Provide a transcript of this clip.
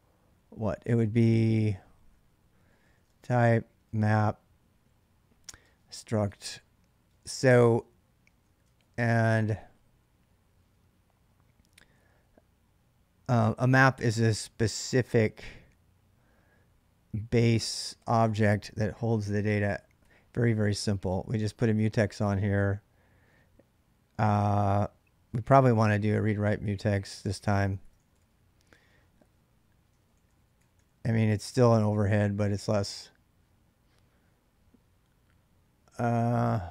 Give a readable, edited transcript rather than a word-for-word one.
what? It would be type map struct. So, and a map is a specific base object that holds the data. Very, very simple. We just put a mutex on here. We probably want to do a read-write mutex this time. I mean, it's still an overhead, but it's less.